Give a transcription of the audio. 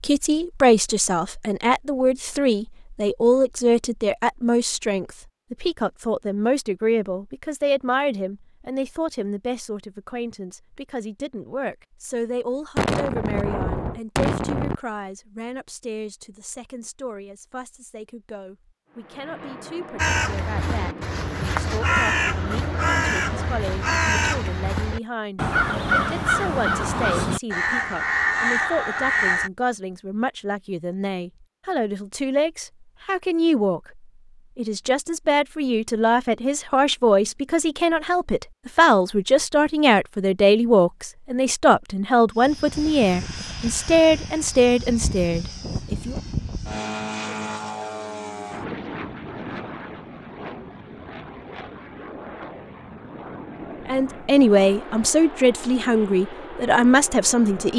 Kitty braced herself, and at the word 3, they all exerted their utmost strength. The Peacock thought them most agreeable because they admired him, and they thought him the best sort of acquaintance because he didn't work. So they all hopped over Marianne, and deaf to her cries, ran upstairs to the 2nd story as fast as they could go. We cannot be too particular about that. He stalked off with the meek Hunter following, and the children lagging behind. They did so want to stay and see the Peacock, and they thought the ducklings and goslings were much luckier than they. "Hello, little Two-Legs. How can you walk?" "It is just as bad for you to laugh at his harsh voice because he cannot help it." The fowls were just starting out for their daily walks, and they stopped and held one foot in the air, and stared and stared and stared. And anyway, I'm so dreadfully hungry that I must have something to eat.